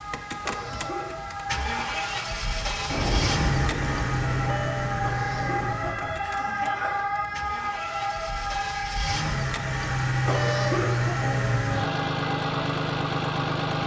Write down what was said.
(no speech)